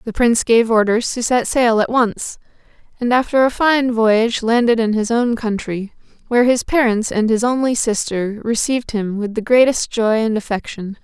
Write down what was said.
The prince gave orders to set sail at once, and after a fine voyage landed in his own country, where his parents and his only sister received him with the greatest joy and affection.